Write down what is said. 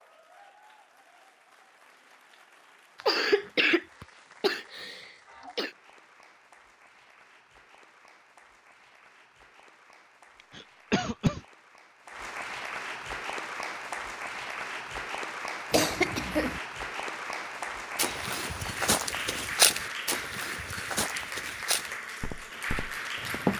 (no speech)